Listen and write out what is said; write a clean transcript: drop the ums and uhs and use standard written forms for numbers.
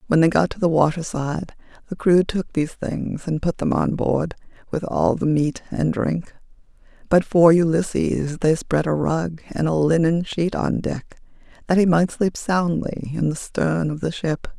When they got to the waterside, the crew took these things and put them on board, with all the meat and drink. But for Ulysses they spread a rug and a linen sheet on deck, that he might sleep soundly in the stern of the ship.